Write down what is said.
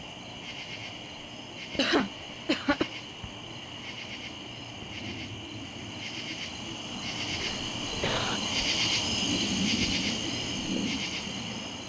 (no speech)